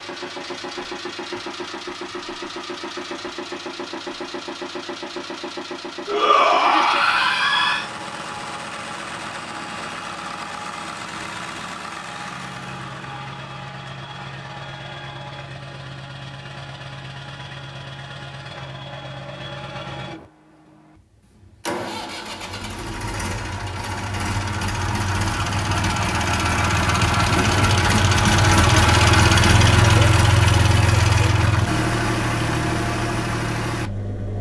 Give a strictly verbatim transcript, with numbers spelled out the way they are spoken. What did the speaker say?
(no speech)